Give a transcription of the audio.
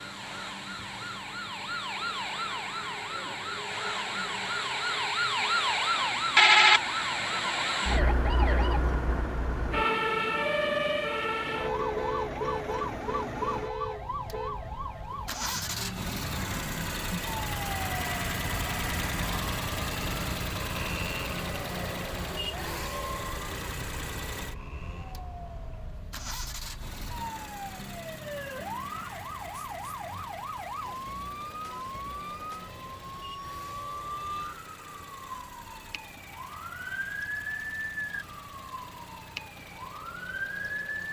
(no speech)